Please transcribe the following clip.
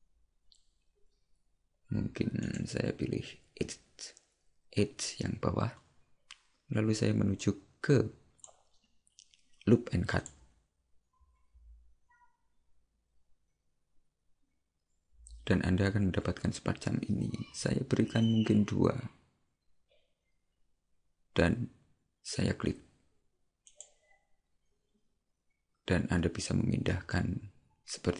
Mungkin saya pilih edge yang bawah. Lalu saya menuju ke loop and cut. Dan Anda akan mendapatkan semacam ini. Saya berikan mungkin 2. Dan saya klik. Dan Anda bisa memindahkan seperti